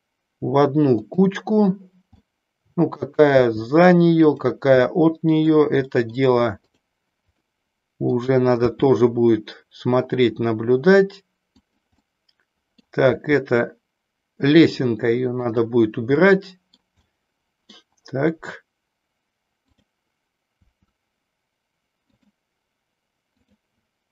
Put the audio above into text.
в одну кучку. Ну, какая за нее, какая от нее, это дело уже надо тоже будет смотреть, наблюдать. Так, это лесенка, ее надо будет убирать. Так.